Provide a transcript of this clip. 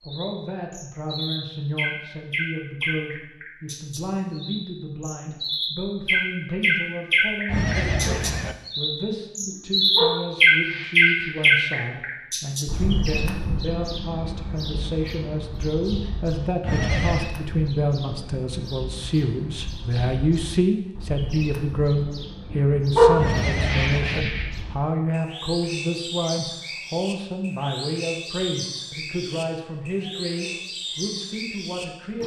For that, brother and Senor, said he of the Grove, if the blind lead the blind, both are in danger of falling together. With this, the two scholars withdrew to one side, and between them there passed conversation as droll as that which passed between their masters was serious. There you see, said he of the Grove, hearing some explanation, how you have called this wine wholesome by way of praise. If it could rise from his grave, would see to what a creature